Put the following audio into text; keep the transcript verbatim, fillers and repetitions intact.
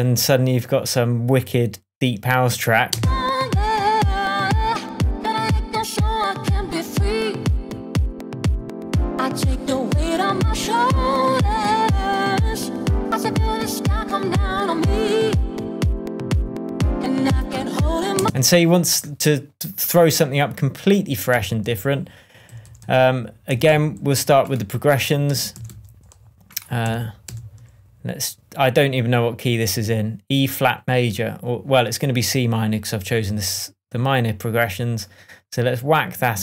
and suddenly you've got some wicked deep house track. And so he wants to throw something up completely fresh and different. Um, again, we'll start with the progressions. Uh, let's. I don't even know what key this is in. E flat major, or well, it's going to be C minor because I've chosen this the minor progressions. So let's whack that